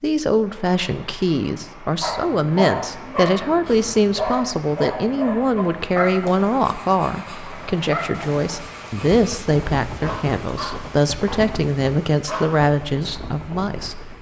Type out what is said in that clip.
These old-fashioned keys are so immense that it hardly seems possible that any one would carry one off far, conjectured Joyce. This they packed their candles, thus protecting them against the ravages of mice.